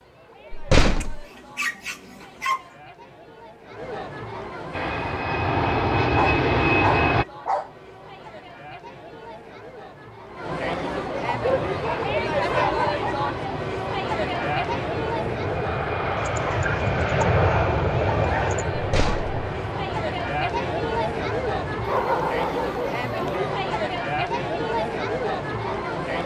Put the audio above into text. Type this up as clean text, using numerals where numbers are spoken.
(no speech)